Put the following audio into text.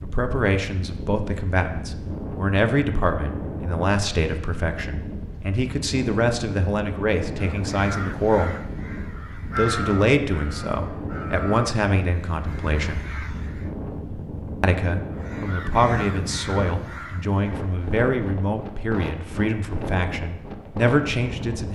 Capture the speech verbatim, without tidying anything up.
Preparations of both the combatants were in every department in the last state of perfection, and he could see the rest of the Hellenic race taking sides in the quarrel, those who delayed doing so at once having it in contemplation. Attica, from the poverty of its soil, enjoying from a very remote period freedom from faction, never changed its